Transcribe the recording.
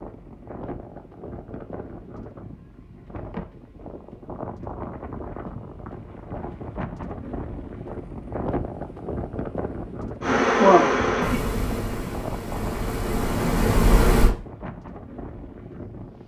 (no speech)